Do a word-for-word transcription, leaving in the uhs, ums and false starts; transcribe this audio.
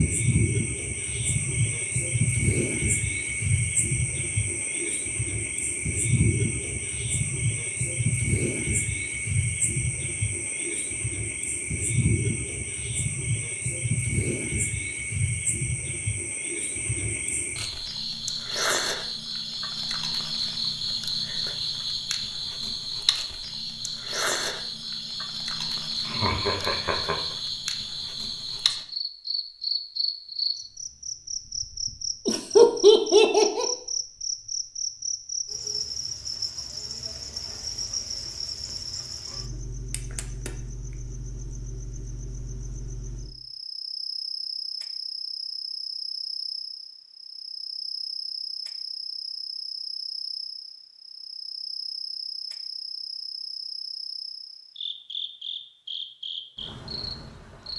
(no speech)